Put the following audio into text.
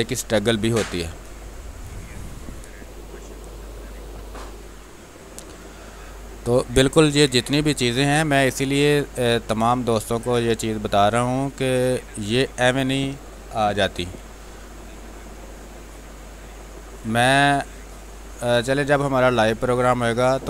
एक स्ट्रगल भी होती है। तो बिल्कुल ये जितनी भी चीज़ें हैं मैं इसीलिए तमाम दोस्तों को ये चीज़ बता रहा हूँ कि ये एवं नहीं आ जाती। मैं चले जब हमारा लाइव प्रोग्राम होगा तो